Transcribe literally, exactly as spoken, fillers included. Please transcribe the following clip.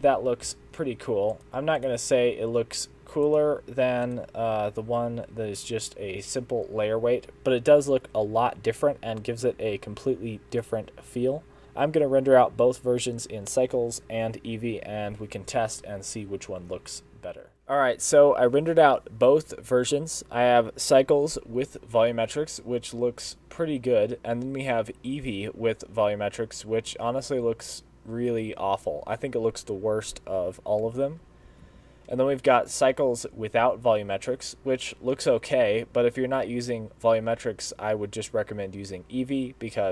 that looks pretty cool. I'm not going to say it looks cooler than uh, the one that is just a simple layer weight, but it does look a lot different and gives it a completely different feel. I'm going to render out both versions in Cycles and Eevee, and we can test and see which one looks better. Alright, so I rendered out both versions. I have Cycles with volumetrics, which looks pretty good, and then we have Eevee with volumetrics, which honestly looks really awful. I think it looks the worst of all of them. And then we've got Cycles without volumetrics, which looks okay, but if you're not using volumetrics, I would just recommend using Eevee because